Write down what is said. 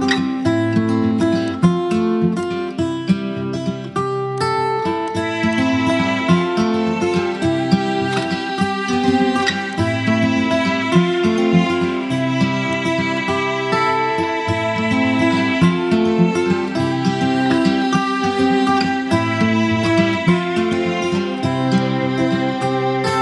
(no speech)